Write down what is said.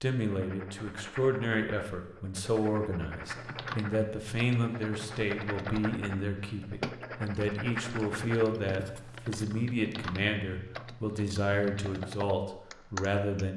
stimulated to extraordinary effort when so organized, in that the fame of their state will be in their keeping, and that each will feel that his immediate commander will desire to exalt rather than